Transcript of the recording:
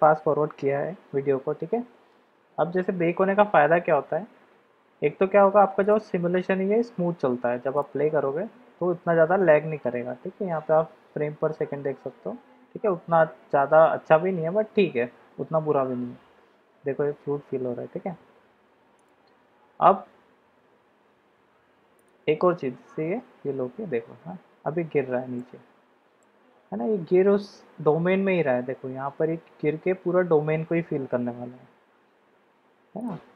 Fast forward किया है video को, ठीक है। अब जैसे बैक होने का फ़ायदा क्या होता है, एक तो क्या होगा, आपका जो सिमुलेशन है ये स्मूथ चलता है, जब आप प्ले करोगे तो इतना ज़्यादा लैग नहीं करेगा, ठीक है। यहाँ पे आप फ्रेम पर सेकंड देख सकते हो, ठीक है। उतना ज़्यादा अच्छा भी नहीं है बट ठीक है, उतना बुरा भी नहीं है। देखो ये फ्लूट फील हो रहा है, ठीक है। अब एक और चीज़ से ये लोग के देखो, हाँ अभी गिर रहा है नीचे, है ना। ये गिर उस डोमेन में ही रहा है, देखो यहाँ पर एक गिर के पूरा डोमेन को ही फील करने वाला है ना।